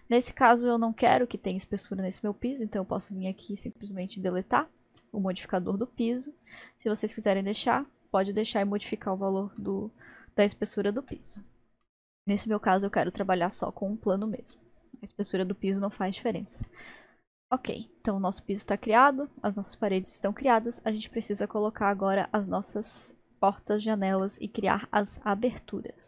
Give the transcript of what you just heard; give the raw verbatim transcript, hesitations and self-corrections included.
Nesse caso eu não quero que tenha espessura nesse meu piso, então eu posso vir aqui e simplesmente deletar o modificador do piso. Se vocês quiserem deixar, pode deixar e modificar o valor do, da espessura do piso. Nesse meu caso eu quero trabalhar só com um plano mesmo. A espessura do piso não faz diferença. Ok, então o nosso piso está criado, as nossas paredes estão criadas, a gente precisa colocar agora as nossas portas, janelas e criar as aberturas.